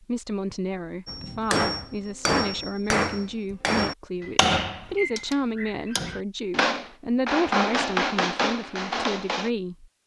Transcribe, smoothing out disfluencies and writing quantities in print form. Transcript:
Mr. Montenero, the father, is a Spanish or American Jew, not clear which, but he's a charming man for a Jew, and the daughter most uncommon fond of him to a degree.